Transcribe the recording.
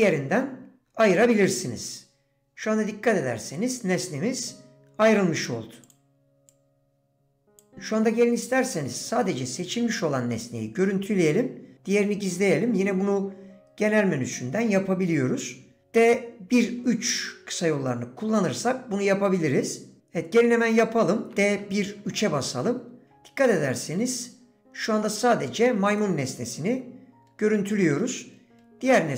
diğerinden ayırabilirsiniz. Şu anda dikkat ederseniz nesnemiz ayrılmış oldu. Şu anda gelin isterseniz sadece seçilmiş olan nesneyi görüntüleyelim. Diğerini gizleyelim. Yine bunu genel menüsünden yapabiliyoruz. D1-3 kısa yollarını kullanırsak bunu yapabiliriz. Evet, gelin hemen yapalım. D1-3'e basalım. Dikkat ederseniz şu anda sadece maymun nesnesini görüntülüyoruz. Diğer